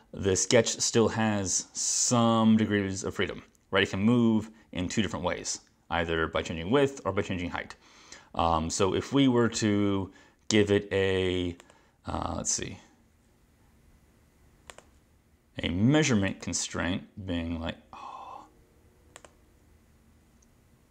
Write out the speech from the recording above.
the sketch still has some degrees of freedom, right? It can move in two different ways, either by changing width or by changing height. So if we were to give it a, let's see, a measurement constraint being like,